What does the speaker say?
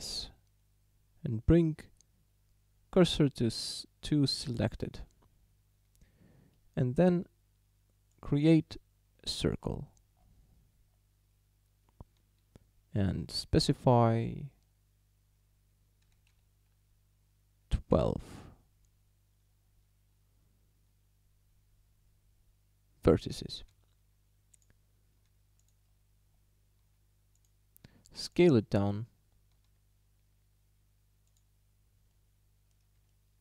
and bring cursor to selected, and then create a circle and specify 12 vertices. Scale it down